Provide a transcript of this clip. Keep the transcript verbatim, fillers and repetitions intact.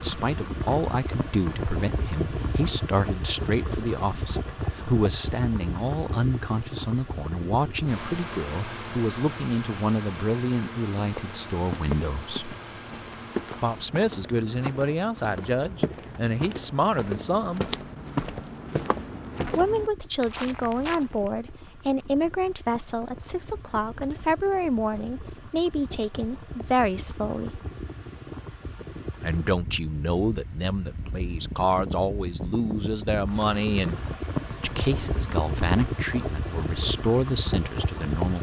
In spite of all I could do to prevent him, he started straight for the officer, who was standing all unconscious on the corner watching a pretty girl who was looking into one of the brilliantly lighted store windows. "Pop Smith's as good as anybody else, I judge, and a heap smarter than some." Women with children going on board an immigrant vessel at six o'clock on a February morning may be taken very slowly. "And don't you know that them that plays cards always loses their money, and..." Such cases galvanic treatment will restore the centers to their normal